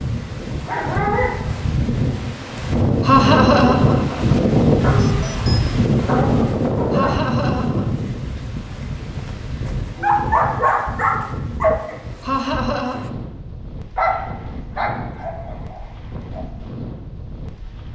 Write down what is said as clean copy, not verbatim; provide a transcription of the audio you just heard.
(no speech)